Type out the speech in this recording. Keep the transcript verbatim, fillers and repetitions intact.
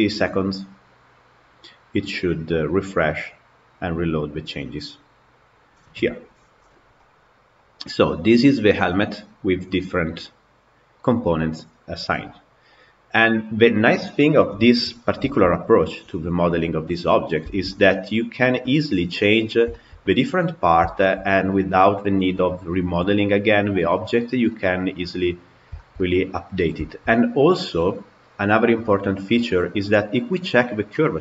few seconds it should uh, refresh and reload the changes here. So this is the helmet with different components assigned. And the nice thing of this particular approach to the modeling of this object is that you can easily change the different part, uh, and without the need of remodeling again the object, you can easily really update it. And also another important feature is that if we check the curvature